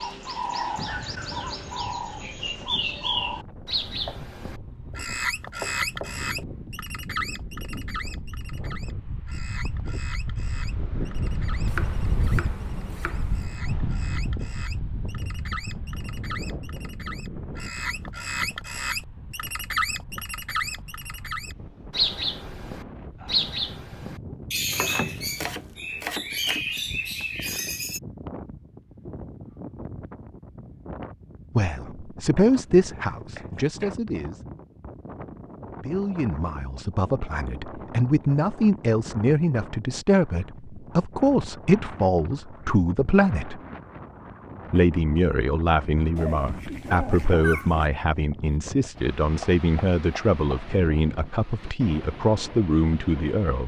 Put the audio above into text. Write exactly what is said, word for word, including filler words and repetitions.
Well, suppose this house, just as it is, a billion miles above a planet, and with nothing else near enough to disturb it, of course it falls to the planet. Lady Muriel laughingly remarked, apropos of my having insisted on saving her the trouble of carrying a cup of tea across the room to the Earl.